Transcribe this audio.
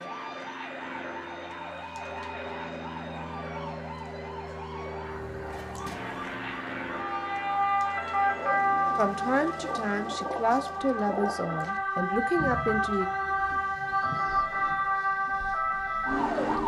From time to time she clasped her lover's arm, and looking up into